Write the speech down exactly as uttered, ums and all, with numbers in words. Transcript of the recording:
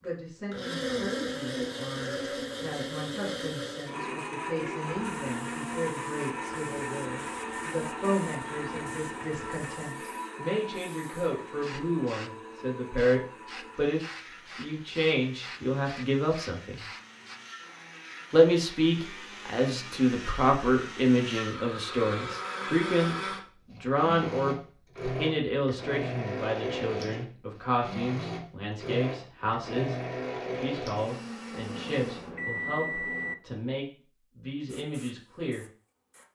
the dissenting persons, or as my husband says, with the case in England before the Great Civil War, the fomenters of this discontent. You may change your coat for a blue one, said the parrot, but if you change, you'll have to give up something. Let me speak as to the proper imaging of the stories. Frequent drawn or painted illustrations by the children of costumes, landscapes, houses, tree stalls, and ships will help to make these images clear